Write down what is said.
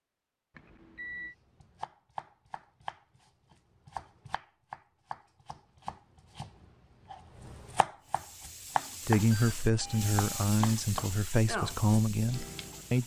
Digging her fist into her eyes until her face was calm again.